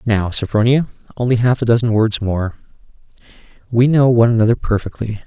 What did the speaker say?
Now, Sophronia, only half a dozen words more. We know one another perfectly.